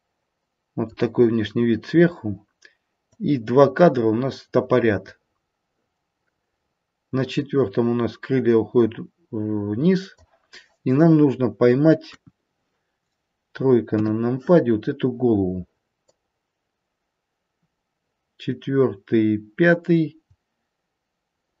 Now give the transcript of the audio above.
Вот такой внешний вид сверху. И 2 кадра у нас топорят. На 4-м у нас крылья уходят вниз. И нам нужно поймать, 3 на нампаде, вот эту голову. 4-й, 5-й.